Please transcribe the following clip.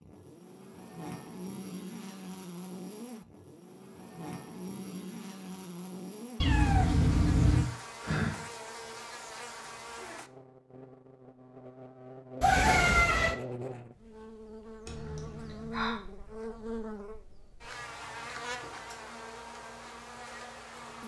(no speech)